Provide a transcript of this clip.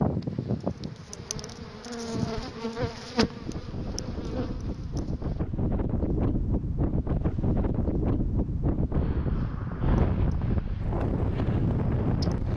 (no speech)